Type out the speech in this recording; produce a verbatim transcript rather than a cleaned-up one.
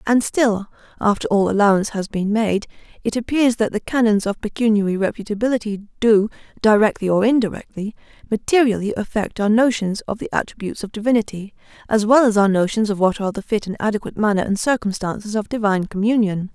And still, after all allowance has been made, it appears that the canons of pecuniary reputability do, directly or indirectly, materially affect our notions of the attributes of divinity, as well as our notions of what are the fit and adequate manner and circumstances of divine communion.